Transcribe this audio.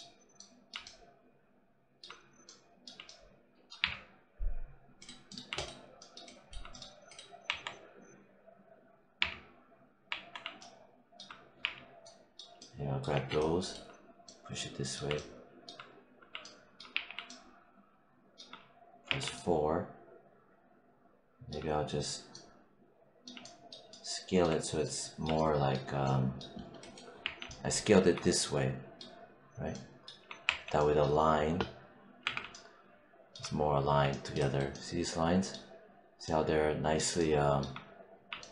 Yeah, I'll grab those, push it this way. There's 4. Maybe I'll just scale it so it's more like I scaled it this way, right? That way the line is more aligned together. See these lines? See how they're nicely